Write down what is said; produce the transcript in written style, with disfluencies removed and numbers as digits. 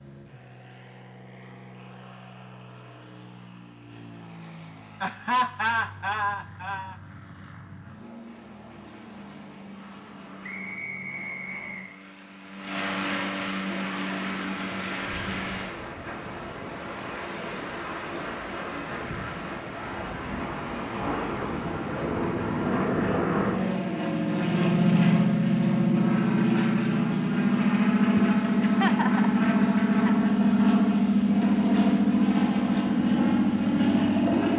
(no speech)